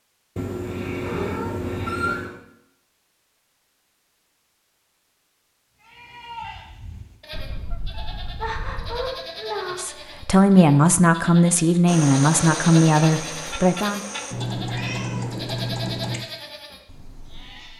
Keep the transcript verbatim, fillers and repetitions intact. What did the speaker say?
Telling me I must not come this evening and I must not come the other, but I found...